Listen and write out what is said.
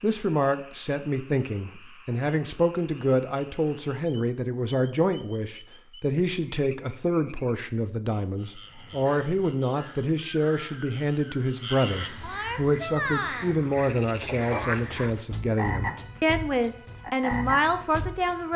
This remark set me thinking, and having spoken to Good, I told Sir Henry that it was our joint wish that he should take a third portion of the diamonds, or if he would not, that his share should be handed to his brother, who had suffered even more than ourselves on the chance of getting them. Begin with, and a mile further down the